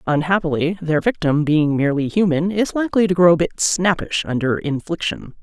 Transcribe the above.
Unhappily, their victim, being merely human, is likely to grow a bit snappish under infliction.